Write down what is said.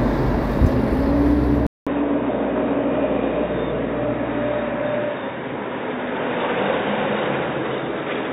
(no speech)